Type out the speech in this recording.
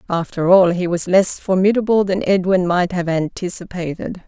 After all, he was less formidable than Edwin might have anticipated.